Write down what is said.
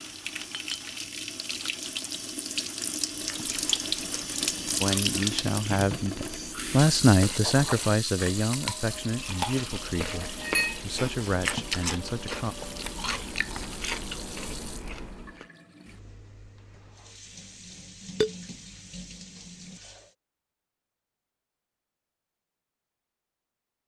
When you shall have me death. Last night, the sacrifice of a young, affectionate, and beautiful creature was such a wretch and in such a